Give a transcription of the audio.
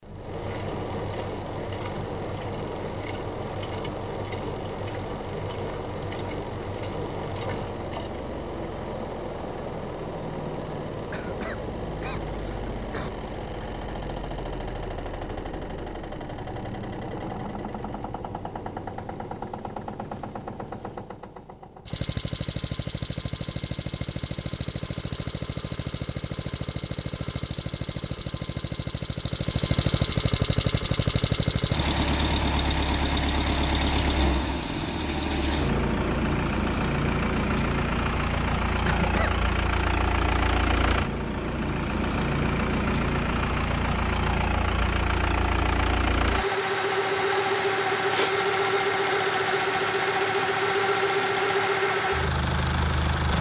(no speech)